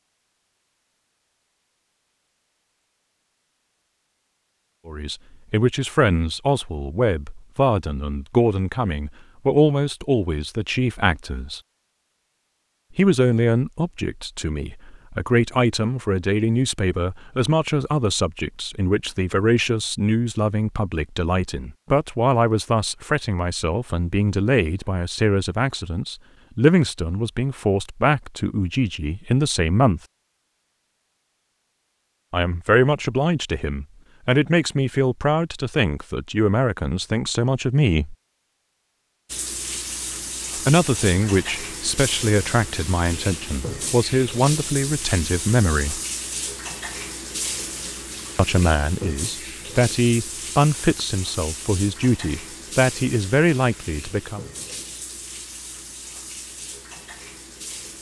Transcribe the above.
stories, in which his friends Oswald, Webb, Varden and Gordon Cumming were almost always the chief actors. He was only an object to me, a great item for a daily newspaper, as much as other subjects in which the voracious, news-loving public delight in. But while I was thus fretting myself and being delayed by a series of accidents, Livingstone was being forced back to Ujiji in the same month. I am very much obliged to him, and it makes me feel proud to think that you Americans think so much of me. Another thing which specially attracted my attention was his wonderfully retentive memory. Such a man is that he unfits himself for his duty, that he is very likely to become